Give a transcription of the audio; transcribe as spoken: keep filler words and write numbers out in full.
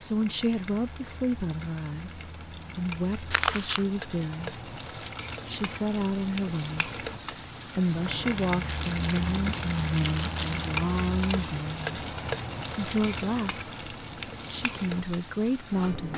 So when she had rubbed the sleep out of her eyes and wept till she was weary, she set out on her way, and thus she walked for many and many a long day, until at last she came to a great mountain